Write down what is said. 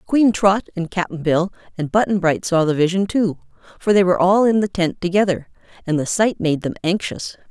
Queen Trot and Cap'n Bill and Button-Bright saw the vision too, for they were all in the tent together, and the sight made them anxious.